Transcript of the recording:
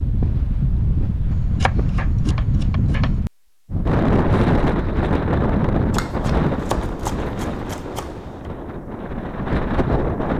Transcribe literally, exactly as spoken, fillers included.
(no speech)